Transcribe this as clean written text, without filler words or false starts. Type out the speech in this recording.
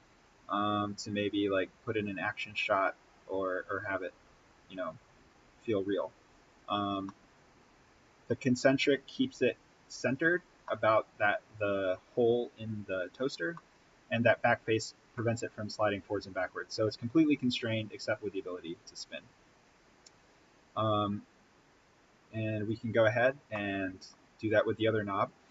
to maybe like put in an action shot or have it, you know, feel real. The concentric keeps it centered about the hole in the toaster, and that back face prevents it from sliding forwards and backwards. So it's completely constrained except with the ability to spin. And we can go ahead and do that with the other knob.